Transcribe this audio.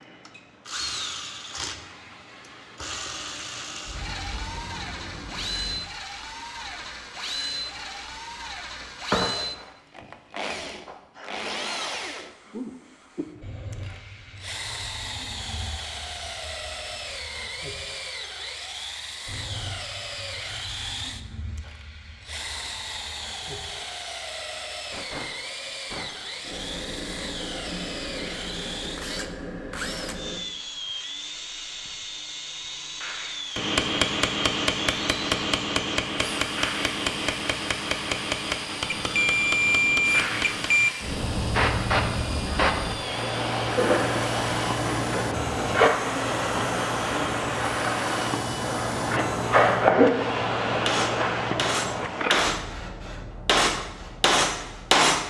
(no speech)